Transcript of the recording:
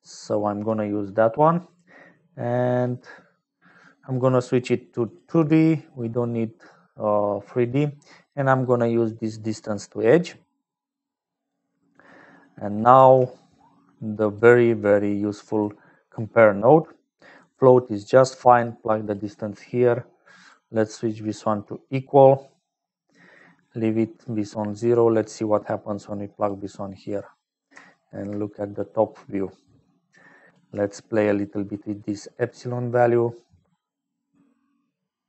so I'm gonna use that one, and I'm gonna switch it to 2D. We don't need 3D, and I'm gonna use this distance to edge. And now the very useful compare node. Float is just fine, plug the distance here. Let's switch this one to equal, leave it this on 0. Let's see what happens when we plug this one here and look at the top view. Let's play a little bit with this epsilon value.